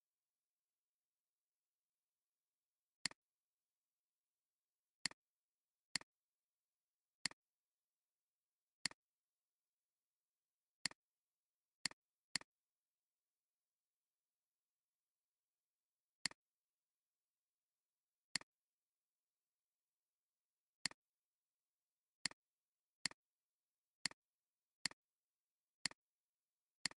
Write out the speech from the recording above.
(no speech)